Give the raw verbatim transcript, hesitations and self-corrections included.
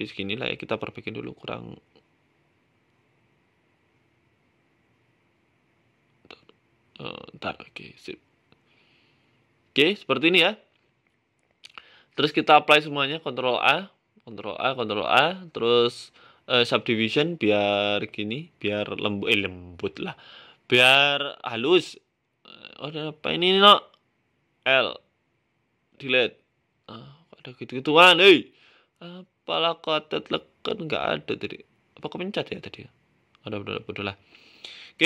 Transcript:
seginilah ya, kita perbaikin dulu, kurang ntar, oke, okay, sip. Oke, okay, seperti ini ya. Terus kita apply semuanya, Ctrl A, Ctrl A, Ctrl A, terus uh, subdivision biar gini, biar lembut, eh, lembut lah, biar halus. Oh, ada apa ini no? L, delete. Ah, ada gitu-gituan, eh. Apalah kotet leken nggak ada tadi. Apa kepencet ya tadi? Ada, udah, udah lah.